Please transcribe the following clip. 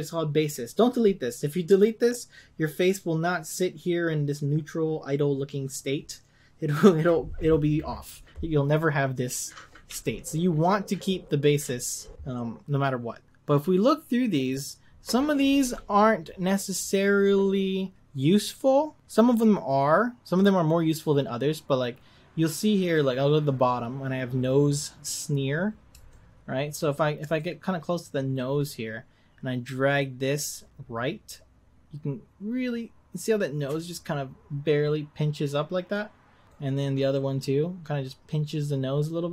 It's called basis. Don't delete this. If you delete this, your face will not sit here in this neutral, idle looking state. It'll be off. You'll never have this state. So you want to keep the basis no matter what. But if we look through these, some of these aren't necessarily useful. Some of them are. Some of them are more useful than others. But like you'll see here, like I'll go to the bottom when I have nose sneer, right? So if I get kind of close to the nose here and I drag this right, you can really see how that nose just kind of barely pinches up like that. And then the other one too, kind of just pinches the nose a little bit.